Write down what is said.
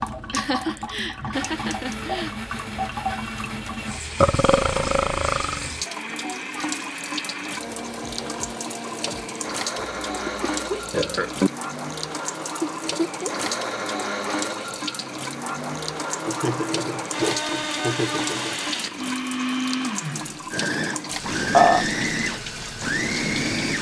(no speech)